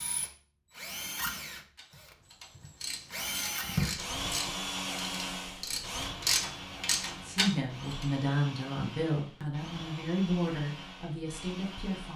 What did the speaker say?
With Madame de Longueville, on the very border of the estate of Pierrefonds.